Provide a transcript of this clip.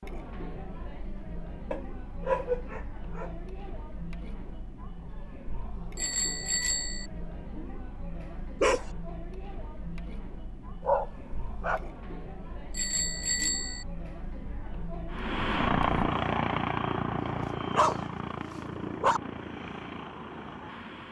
(no speech)